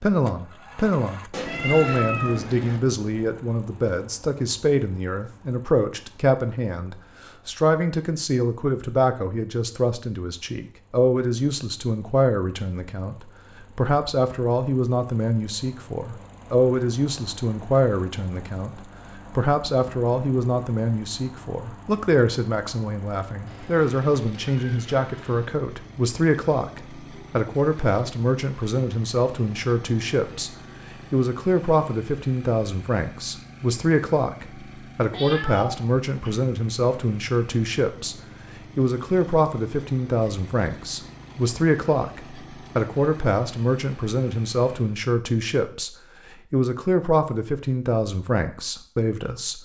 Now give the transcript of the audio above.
Penelon, Penelon! An old man who was digging busily at one of the beds stuck his spade in the earth and approached, cap in hand, striving to conceal a quid of tobacco he had just thrust into his cheek. "Oh, it is useless to inquire," returned the count. "Perhaps, after all, he was not the man you seek for." "Oh, it is useless to inquire," returned the count. "Perhaps, after all, he was not the man you seek for." "Look there," said Maximilian, laughing. "There is her husband changing his jacket for a coat." It was 3 o'clock. At 1:15 a merchant presented himself to insure 2 ships. It was a clear profit of 15,000 francs. It was 3 o'clock. At 1:15 a merchant presented himself to insure 2 ships. It was a clear profit of 15,000 francs. It was 3 o'clock. At 1:15 a merchant presented himself to insure 2 ships. It was a clear profit of 15,000 francs. Saved us.